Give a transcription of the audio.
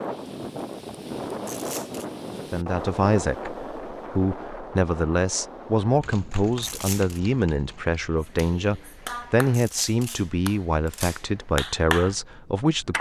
than that of Isaac, who, nevertheless, was more composed under the imminent pressure of danger than he had seemed to be while affected by terrors of which the